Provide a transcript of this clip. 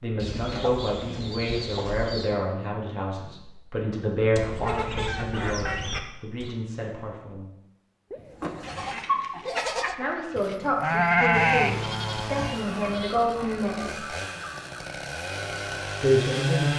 They must not go by beaten ways or wherever there are inhabited houses, but into the bare, artificial sandy world, the region set apart for them. Now we saw the top of the tree, stepping him in the golden mist.